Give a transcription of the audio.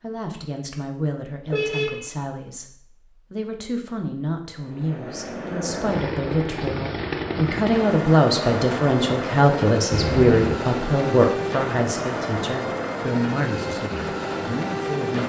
I laughed against my will at her ill-tempered sallies. They were too funny not to amuse, in spite of the vitriol; and cutting out a blouse by differential calculus is weary, uphill work for a high school teacher. Marty's asleep.